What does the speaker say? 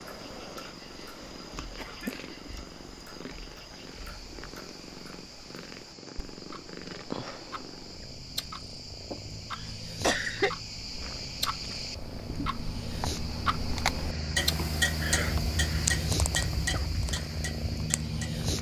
(no speech)